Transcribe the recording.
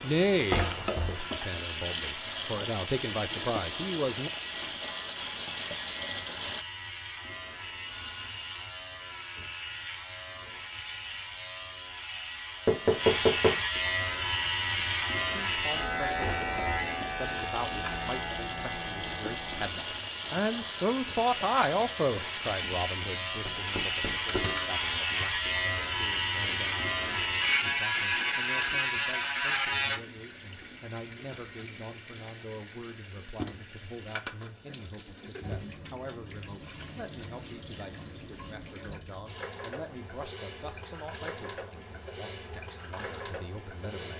Nay, Tanner boldly, for now taken by surprise. He was not. And so thought I also, cried Robin Hood, bursting out of the thick of his babble of laughter from the tears running down his cheeks. And there sounded right strength in my resolution, and I never gave Don Fernando a word in reply that could hold out for him any hope of success, however remote. Let me help thee to thy feet, good Master Little John, and let me brush the dust from off thy coat. What next wonder could the open meadowland